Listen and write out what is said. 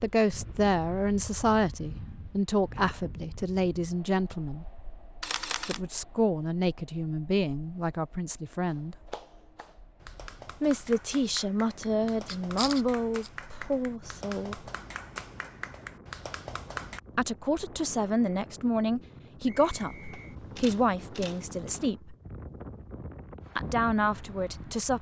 The ghosts there are in society, and talk affably to ladies and gentlemen, but would scorn a naked human being like our princely friend. Miss Letitia muttered and mumbled, poor soul. At 6:45 the next morning, he got up, his wife being still asleep. Sat down afterward to supper.